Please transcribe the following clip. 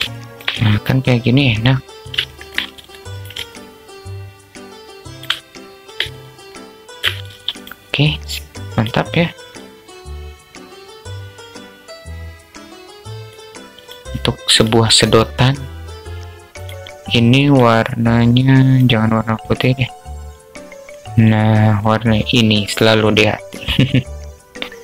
Nah, kan kayak gini enak. Oke, mantap ya. Untuk sebuah sedotan, ini warnanya jangan warna putih deh. Nah, warna ini selalu di hati.